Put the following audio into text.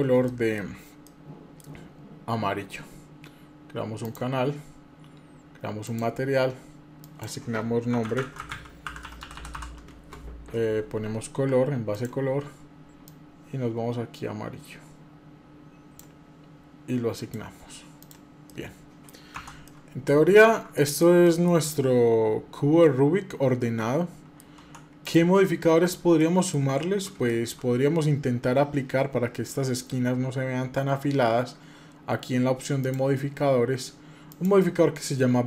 color de amarillo. Creamos un canal, creamos un material, asignamos nombre, ponemos color, envase color, y nos vamos aquí a amarillo y lo asignamos. Bien, en teoría esto es nuestro cubo de Rubik ordenado. ¿Qué modificadores podríamos sumarles? Pues podríamos intentar aplicar, para que estas esquinas no se vean tan afiladas, aquí en la opción de modificadores, un modificador que se llama